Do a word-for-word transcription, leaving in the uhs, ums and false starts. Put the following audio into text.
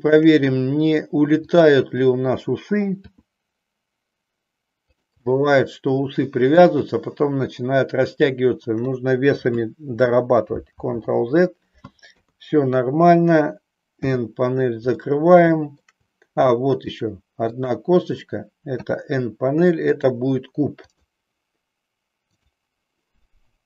Проверим, не улетают ли у нас усы. Бывает, что усы привязываются, потом начинают растягиваться. Нужно весами дорабатывать. контрол зет. Все нормально. N-панель закрываем. А, вот еще одна косточка. Это N-панель. Это будет куб.